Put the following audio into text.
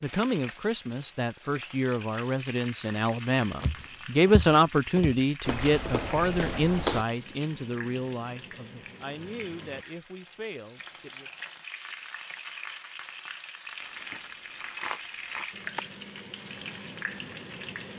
The coming of Christmas, that first year of our residence in Alabama, gave us an opportunity to get a farther insight into the real life of the... I knew that if we failed, it would...